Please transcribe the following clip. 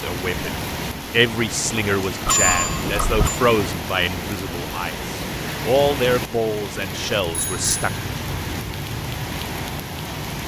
their weapon. Every slinger was jammed, as though frozen by invisible ice. All their balls and shells were stuck.